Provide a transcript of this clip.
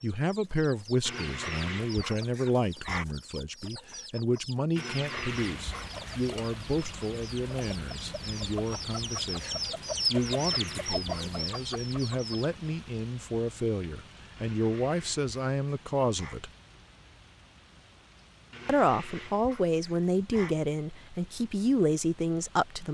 "You have a pair of whiskers, Lanley, which I never liked," murmured Fledgeby, "and which money can't produce. You are boastful of your manners and your conversation. You wanted to pay my mares, and you have let me in for a failure, and your wife says I am the cause of it." Better off in all ways when they do get in, and keep you lazy things up to the